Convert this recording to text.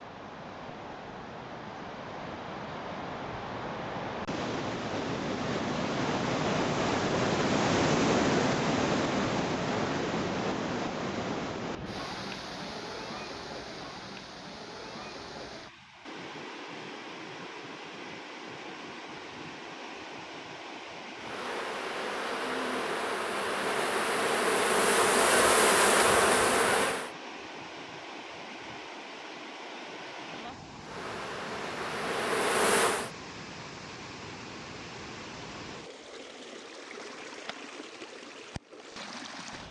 (no speech)